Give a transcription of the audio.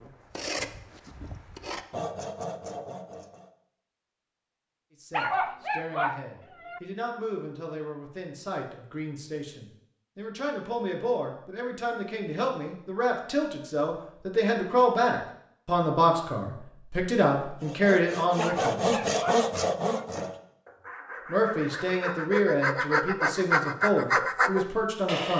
he said, staring ahead. He did not move until they were within sight of Green Station. "They were trying to pull me aboard, but every time they came to help me the raft tilted so that they had to crawl back." Upon the box car, picked it up, and carried it on with them. Murphy staying at the rear end to repeat the signals of Fuller, who was perched on the front.